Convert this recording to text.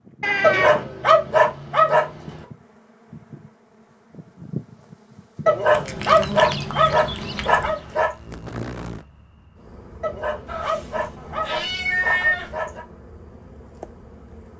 (no speech)